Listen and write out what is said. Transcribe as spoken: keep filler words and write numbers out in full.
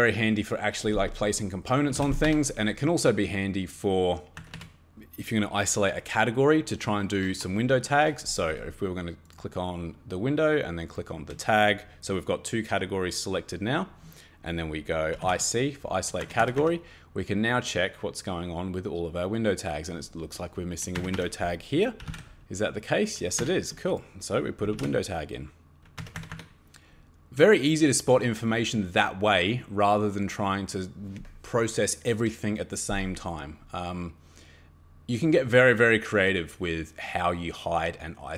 Very handy for actually like placing components on things, and it can also be handy for if you're going to isolate a category to try and do some window tags. So if we were going to click on the window and then click on the tag, so we've got two categories selected now, and then we go I C for isolate category. We can now check what's going on with all of our window tags, and it looks like we're missing a window tag here. Is that the case? Yes, it is. Cool. So we put a window tag in. Very easy to spot information that way rather than trying to process everything at the same time. Um, you can get very, very creative with how you hide and